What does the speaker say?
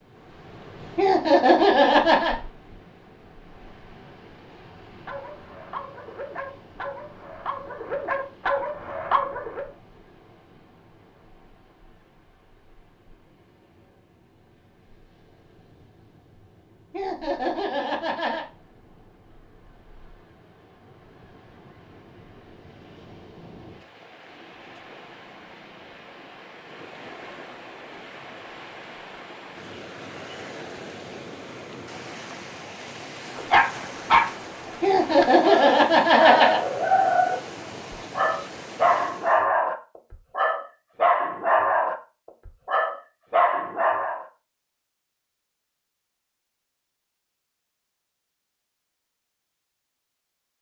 (no speech)